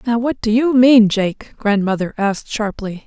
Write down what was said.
Now what do you mean, Jake? Grandmother asked sharply.